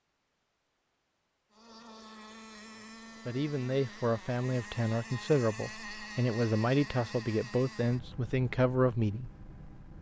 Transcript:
But even they for a family of 10 are considerable, and it was a mighty tussle to get both ends within cover of meeting.